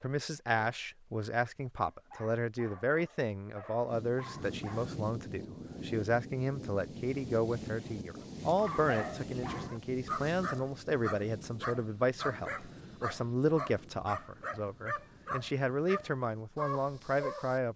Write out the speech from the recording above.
For Mrs. Ashe was asking Papa to let her do the very thing of all others that she most longed to do. She was asking him to let Katy go with her to Europe. All Burnet took an interest in Katy's plans, and almost everybody had some sort of advice or help, or some little gift to offer. It was over, and she had relieved her mind with one long private cry of